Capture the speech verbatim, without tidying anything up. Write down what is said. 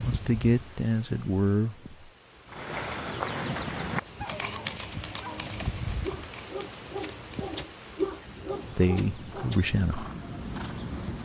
wants to get, as it were, the Rishana.